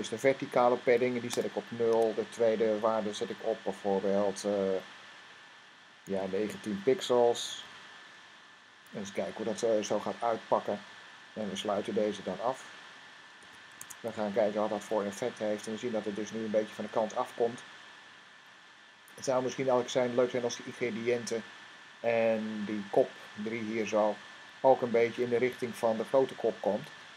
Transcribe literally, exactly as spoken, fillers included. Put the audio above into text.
Dus de verticale paddingen die zet ik op nul. De tweede waarde zet ik op bijvoorbeeld uh, ja, negentien pixels. Eens kijken hoe dat uh, zo gaat uitpakken. En we sluiten deze dan af. We gaan kijken wat dat voor effect heeft. En we zien dat het dus nu een beetje van de kant afkomt. Het zou misschien eigenlijk zijn, leuk zijn als die ingrediënten en die kop drie hier zo ook een beetje in de richting van de grote kop komt.